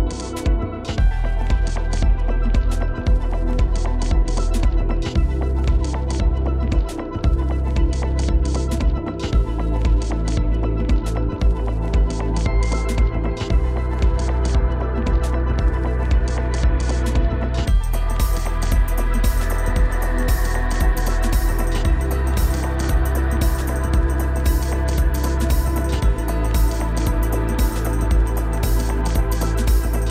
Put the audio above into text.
(no speech)